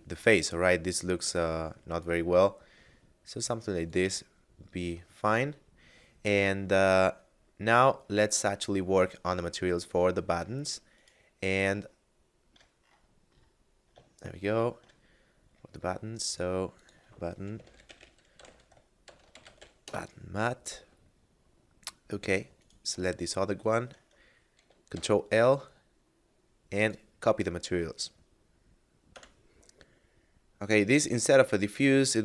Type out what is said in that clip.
the face. Alright, this looks not very well, so something like this be fine. And now let's actually work on the materials for the buttons. And there we go, for the buttons. So button matte. Okay, select this other one, Control L, and copy the materials. Okay, this, instead of a diffuse,